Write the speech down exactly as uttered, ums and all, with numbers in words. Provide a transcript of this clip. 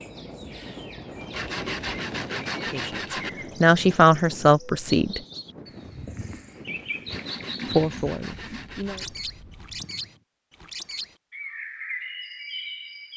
Now she found herself received forthwithly. You know,